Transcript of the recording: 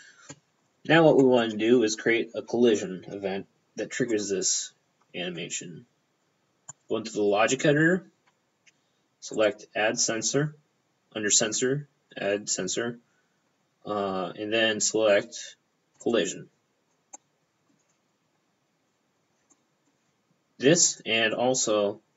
Now what we want to do is create a collision event that triggers this animation. Go into the logic editor, select add sensor, under sensor, add sensor, and then select collision. This and also